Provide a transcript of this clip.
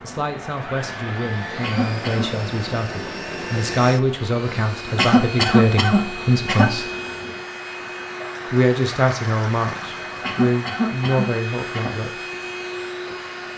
Slight southwesterly wind came around the glacier as we started, and the sky, which was overcast, was rapidly clearing in consequence. We are just starting our march, with no very hopeful outlook.